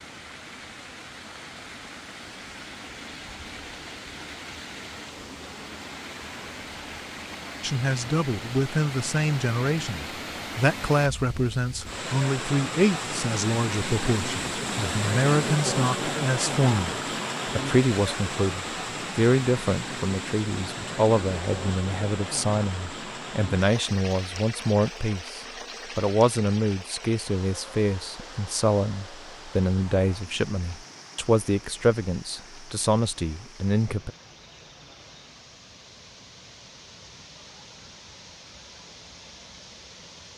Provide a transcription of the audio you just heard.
Has doubled within the same generation. That class represents only 3/8 as large a proportion of the American stock as formerly. A treaty was concluded, very different from the treaties which Oliver had been in the habit of signing, and the nation was once more at peace, but it was in a mood scarcely less fierce and sullen than in the days of shipmoney, which was the extravagance, dishonesty, and incapacity